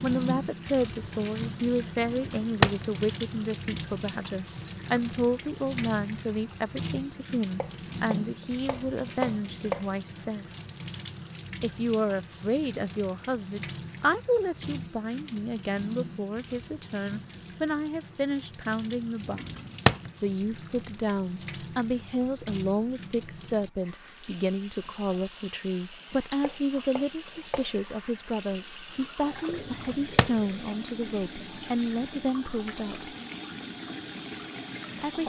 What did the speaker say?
When the rabbit heard the story, he was very angry with the wicked and deceitful badger, and told the old man to leave everything to him, and he would avenge his wife's death. "If you are afraid of your husband, I will let you bind me again before his return, when I have finished pounding the buck." The youth looked down, and beheld a long thick serpent beginning to crawl up the tree. But as he was a little suspicious of his brothers, he fastened a heavy stone onto the rope, and let them pull it up. Every